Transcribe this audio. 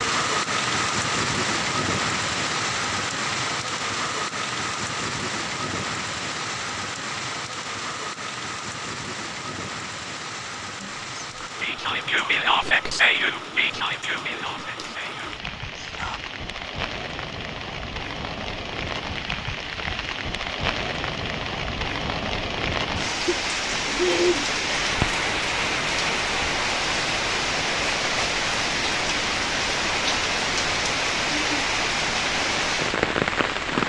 (no speech)